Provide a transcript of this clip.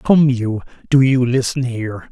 Come you, do you listen here.